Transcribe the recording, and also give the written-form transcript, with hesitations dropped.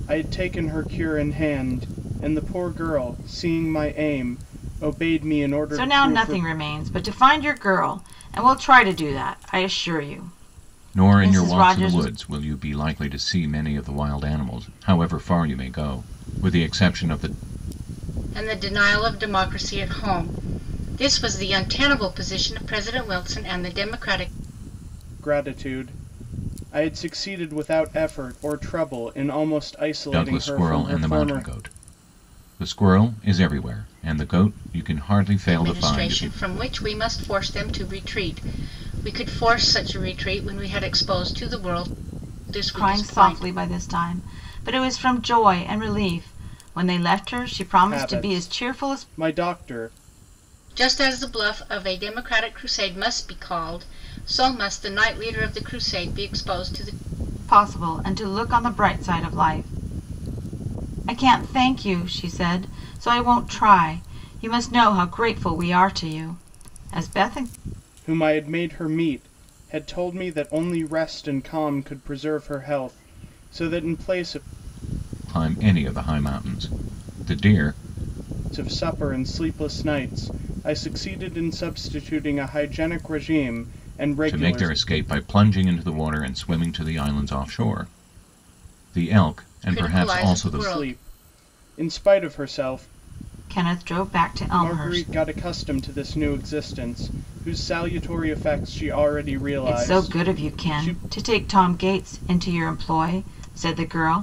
I had taken her cure in hand, and the poor girl, seeing my aim, obeyed me in order to... So now nothing remains but to find your girl, and we'll try to do that, I assure you. Nor in your walks in the woods will you be likely to see many of the wild animals, however far you may go, with the exception of the... and the denial of democracy at home. This was the untenable position of President Wilson and the Democratic... Gratitude. I had succeeded without effort or trouble in almost isolating Douglas her squirrel from her and the mountain goat. The squirrel is everywhere, and the goat you can hardly fail to find from which we must force them to retreat. We could force such a retreat when we had exposed to the world this crying softly by this time, but it was from joy and relief. When they left her, she promised to be as cheerful as... My doctor. Just as the bluff of a democratic crusade must be called, so must the knight leader of the crusade be exposed to the... possible, and to look on the bright side of life. I can't thank you, she said, so I won't try. You must know how grateful we are to you. As Beth, whom I had made her meet, had told me that only rest and calm could preserve her health, so that in place of... climb any of the high mountains. The deer... of supper and sleepless nights, I succeeded in substituting a hygienic regime and regular... to make their escape by plunging into the water and swimming to the islands offshore. The elk, and perhaps also the sleep. In spite of herself, Kenneth drove back to Elmhurst. Marguerite got accustomed to this new existence, whose salutary effects she already realized. It's so good of you, Ken, to take Tom Gates into your employ, said the girl.